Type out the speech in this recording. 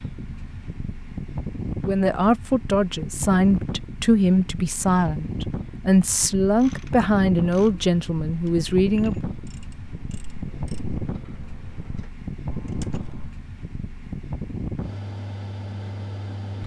when the Artful Dodger signed to him to be silent and slunk behind an old gentleman who was reading a book.